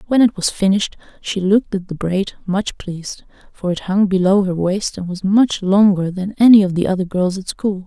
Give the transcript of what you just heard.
When it was finished, she looked at the braid, much pleased, for it hung below her waist and was much longer than any of the other girls at school.